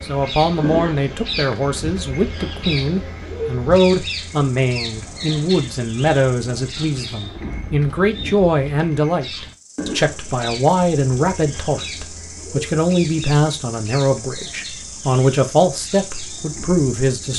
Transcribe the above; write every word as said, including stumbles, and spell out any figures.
So upon the morn they took their horses with the queen, and rode amain, in woods and meadows as it pleased them, in great joy and delight, checked by a wide and rapid torrent, which could only be passed on a narrow bridge, on which a false step would prove his destruction.